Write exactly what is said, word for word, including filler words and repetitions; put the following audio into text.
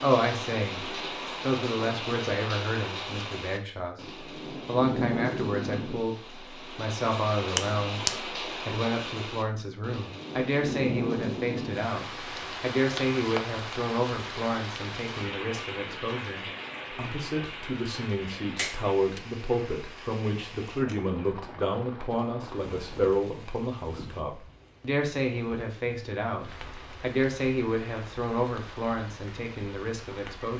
Oh, I say, those were the last words I ever heard of Mister Bagshaw's. A long time afterwards I pulled myself out of the lounge and went up to Florence's room. I dare say he would have faced it out. I dare say he would have thrown over Florence and taken the risk of exposure. Opposite to the singing seat towered the pulpit, from which the clergyman looked down upon us like a sparrow upon the housetop. I dare say he would have faced it out. I dare say he would have thrown over Florence and taken the risk of exposure.